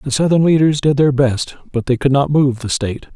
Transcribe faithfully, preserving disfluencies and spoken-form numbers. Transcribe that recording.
The Southern leaders did their best, but they could not move the state.